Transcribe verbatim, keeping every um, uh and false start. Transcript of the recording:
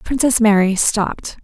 Princess Mary stopped.